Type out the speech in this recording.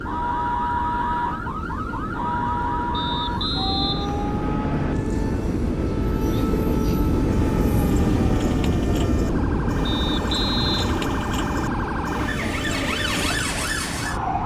(no speech)